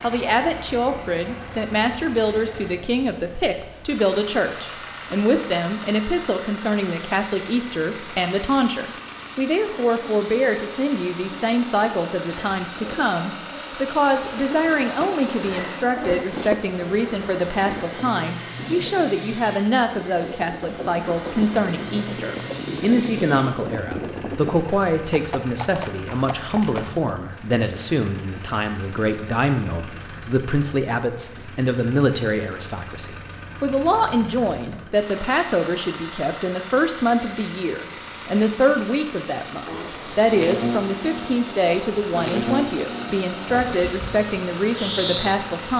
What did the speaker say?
how the abbot Ceolfrid sent master builders to the king of the Picts to build a church, and with them an epistle concerning the Catholic Easter and the tonsure. We therefore forbear to send you these same cycles of the times to come, because, desiring only to be instructed respecting the reason for the Paschal time, you show that you have enough of those Catholic cycles concerning Easter. In this economical era, the Kokwai takes of necessity a much humbler form than it assumed in the time of the great daimyo, of the princely abbots, and of the military aristocracy. For the law enjoined that the Passover should be kept in the first month of the year, and the 3rd week of that month, that is, from the 15th day to the 21st, be instructed respecting the reason for the Paschal time.